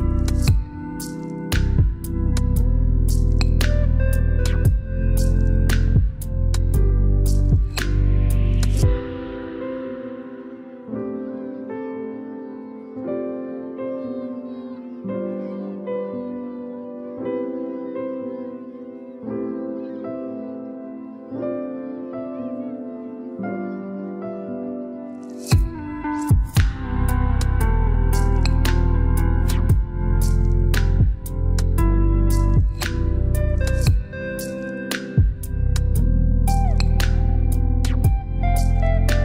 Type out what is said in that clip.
(no speech)